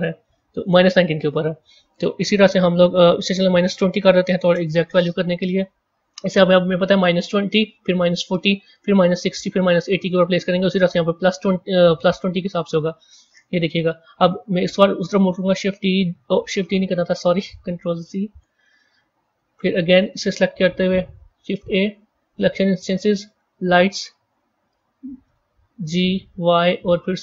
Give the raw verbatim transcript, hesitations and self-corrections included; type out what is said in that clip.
है, तो minus nineteen के ऊपर है। तो इसी तरह से हम लोग इससे चलो माइनस ट्वेंटी कर देते हैं थोड़ा एग्जैक्ट वैल्यू करने के लिए। इसे अब हमें पता है माइनस ट्वेंटी, फिर माइनस फोर्टी, फिर माइनस सिक्सटी, फिर माइनस एटी के ऊपर प्लेस करेंगे। उसी तरह से यहाँ पर प्लस ट्वेंटी प्लस ट्वेंटी के हिसाब से होगा। ये देखिएगा, अब मैं इस बार उस तरफ मोटूंगा, शिफ्ट ई ओ शिफ्ट ई नहीं करना था, सॉरी, कंट्रोल सी, फिर अगेन इसे सेलेक्ट करते हुए शिफ्ट ए, सिलेक्शन इंस्टेंसेस, लाइट्स, जी वाई और फिर